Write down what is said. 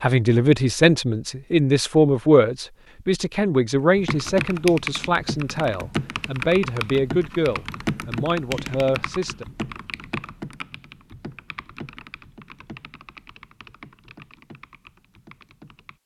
Having delivered his sentiments in this form of words, Mr. Kenwigs arranged his second daughter's flaxen tail, and bade her be a good girl, and mind what her sister